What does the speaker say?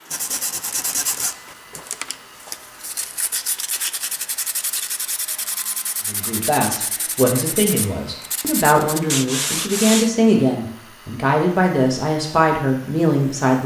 He grew fast. What his opinion was. About wondering this, and she began to sing again. And guided by this, I espied her kneeling beside the